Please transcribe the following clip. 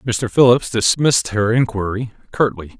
Mr. Phillips dismissed her inquiry curtly.